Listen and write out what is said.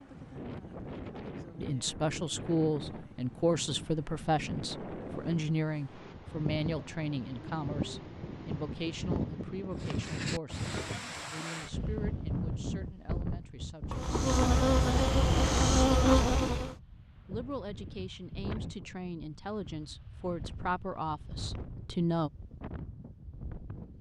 in special schools and courses for the professions, for engineering, for manual training in commerce, in vocational and pre-vocational courses, and in the spirit in which certain elementary subjects. Liberal education aims to train intelligence for its proper office, to know.